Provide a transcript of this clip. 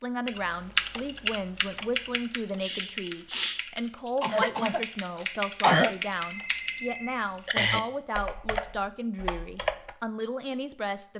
Fling on the ground, bleak winds went whistling through the naked trees, and cold white winter snow fell softly down. Yet now, when all without looked dark and dreary, on little Annie's breast the